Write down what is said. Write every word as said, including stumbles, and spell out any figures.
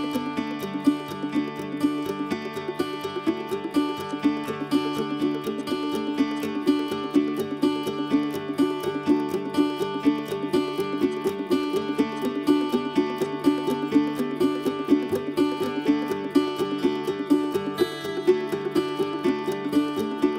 (no speech)